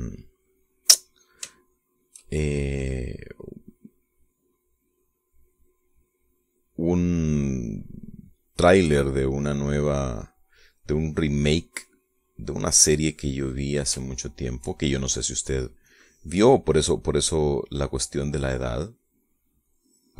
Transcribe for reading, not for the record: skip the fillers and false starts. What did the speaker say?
un tráiler de un remake de una serie que yo vi hace mucho tiempo, que yo no sé si usted vio, por eso la cuestión de la edad.